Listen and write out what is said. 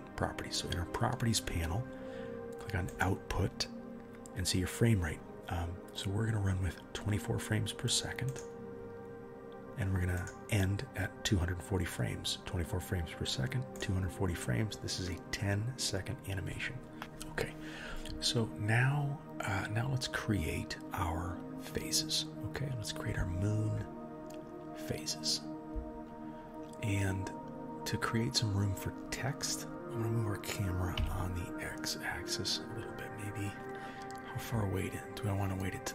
properties. So in our properties panel, click on output and see your frame rate. So we're going to run with 24 frames per second, and we're going to end at 240 frames. 24 frames per second, 240 frames. This is a 10-second animation. Okay, so now let's create our phases. Okay, let's create our moon phases. And to create some room for text, I'm going to move our camera on the x-axis a little bit. Maybe how far away do I want to weight it to